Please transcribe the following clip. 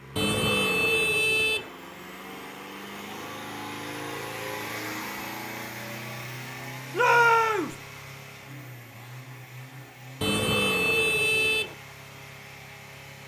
(no speech)